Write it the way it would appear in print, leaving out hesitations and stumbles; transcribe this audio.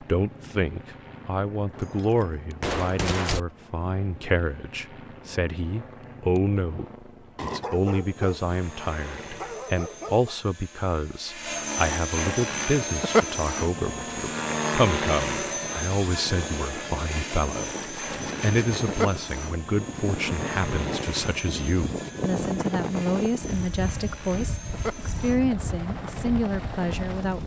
Don't think I want the glory of riding in your fine carriage," said he. "Oh no, it's only because I am tired, and also because I have a little business to talk over with you. Come, I always said you were a fine fellow, and it is a blessing when good fortune happens to such as you." Listen to that melodious and majestic voice, experiencing a singular pleasure without